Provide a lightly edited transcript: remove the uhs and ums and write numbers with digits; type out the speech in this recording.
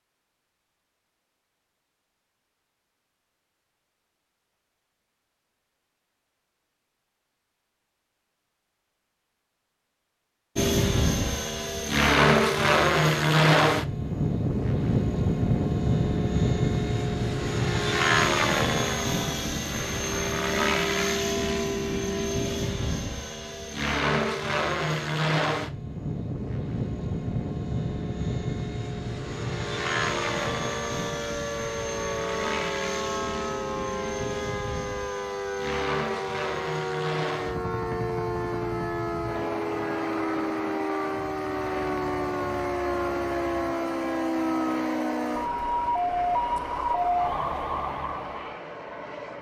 (no speech)